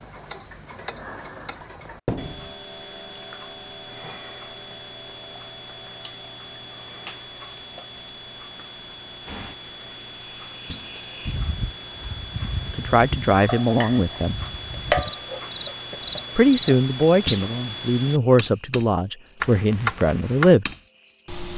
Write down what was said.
Tried to drive him along with them. Pretty soon the boy came along, leading the horse up to the lodge where he and his grandmother lived.